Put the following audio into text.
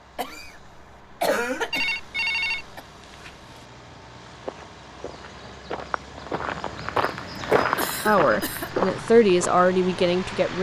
Hour. And at 30 is already beginning to get